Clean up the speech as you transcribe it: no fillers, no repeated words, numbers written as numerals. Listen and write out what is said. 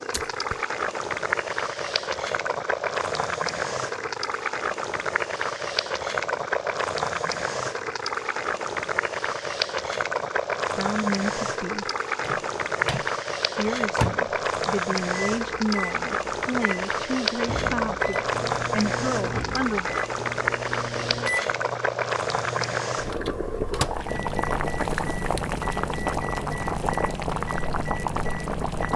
Did the enraged gnome flay 2 great fowl together and hurl them under them.